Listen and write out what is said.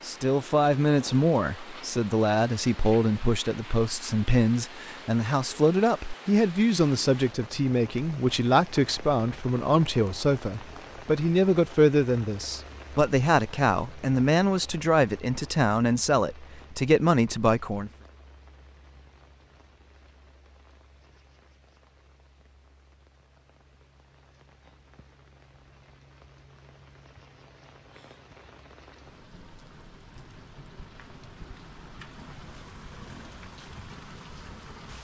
"Still 5 minutes more," said the lad, as he pulled and pushed at the posts and pins, and the house floated up. He had views on the subject of tea making, which he liked to expound from an armchair or sofa, but he never got further than this. But they had a cow, and the man was to drive it into town and sell it, to get money to buy corn.